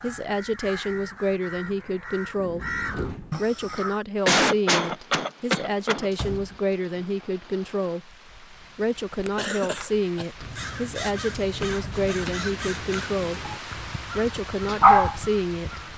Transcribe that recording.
His agitation was greater than he could control. Rachel could not help seeing it. His agitation was greater than he could control. Rachel could not help seeing it. His agitation was greater than he could control. Rachel could not help seeing it.